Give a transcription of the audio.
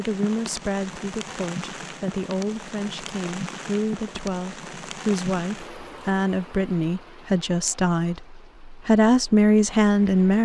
The rumor spread through the court that the old French king, Louis XII, whose wife, Anne of Brittany, had just died, had asked Mary's hand in marriage.